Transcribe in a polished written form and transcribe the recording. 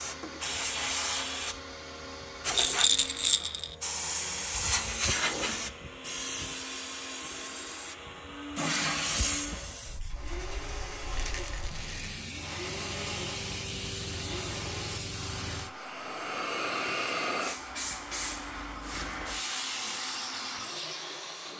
(no speech)